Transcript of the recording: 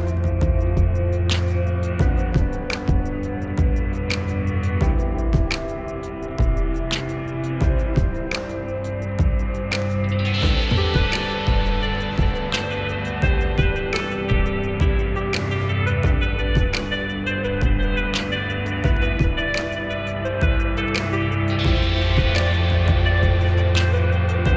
(no speech)